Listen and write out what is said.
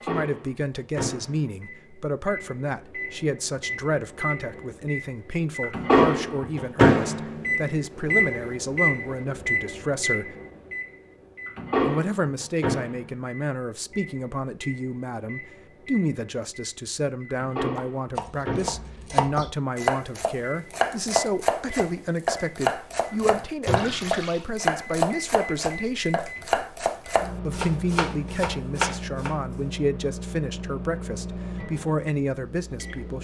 She might have begun to guess his meaning, but apart from that, she had such dread of contact with anything painful, harsh, or even earnest, that his preliminaries alone were enough to distress her. And whatever mistakes I make in my manner of speaking upon it to you, madam, do me the justice to set 'em down to my want of practice, and not to my want of care. This is so utterly unexpected. You obtain admission to my presence by misrepresentation of conveniently catching Mrs. Charmant when she had just finished her breakfast, before any other business people